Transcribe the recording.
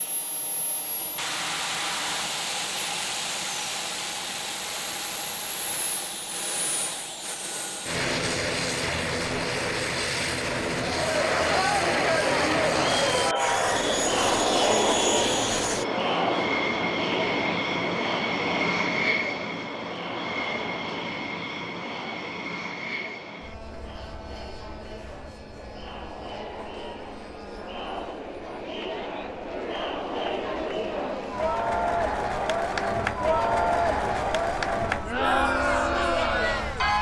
(no speech)